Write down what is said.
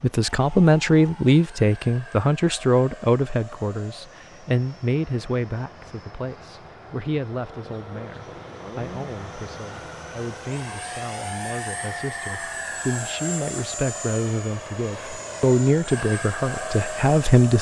With this complimentary leave-taking, the hunter strode out of headquarters and made his way back to the place where he had left his old mare. I own, Priscilla, I would fain bestow on Margaret my sister, whom she might respect rather than forgive. Go near to break her heart, to have him